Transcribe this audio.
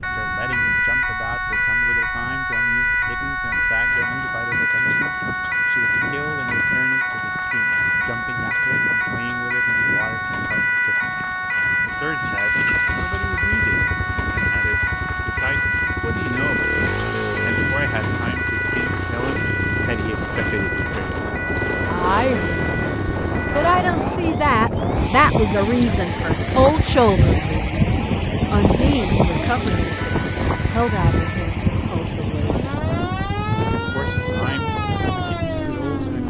After letting him jump about for some little time to amuse the kittens who attract their undivided attention, she would kill and return it to the stream, jumping after it and playing with it in the water to entice a kitten. The third said nobody would read it, and then added, "Besides, what do you know about it?" And before I had time to begin to tell him, said he expected it was very good. "I heard. But I don't see that. That was a reason for cold shouldered me." Undine, recovering herself, held out her hand impulsively. "This is of course a crime. The kittens could also